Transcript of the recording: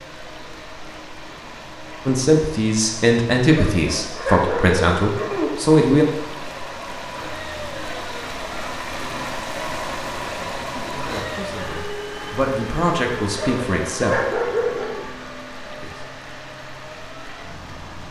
And sympathies and antipathies, thought Prince Andrew. So it will. But the project will speak for itself.